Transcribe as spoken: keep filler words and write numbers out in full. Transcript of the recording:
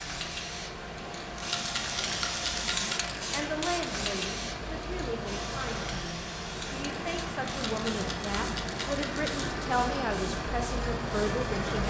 And the landlady was really very kind to me. Do you think such a woman as that would have written to tell me I was pressing her further than she